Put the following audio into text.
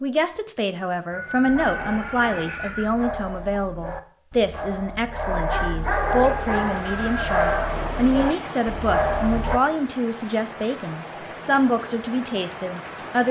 We guessed its fate, however, from a note on the flyleaf of the only tome available. This is an excellent cheese, full cream and medium sharp, and a unique set of books in which Volume 2 suggests bacons. Some books are to be tasted, others